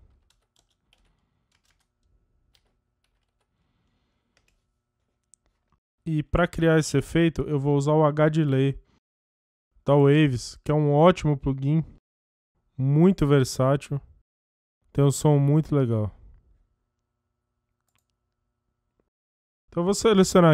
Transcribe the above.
E para criar esse efeito, eu vou usar o HDelay da Waves, que é um ótimo plugin, muito versátil, tem um som muito legal. Então eu vou selecionar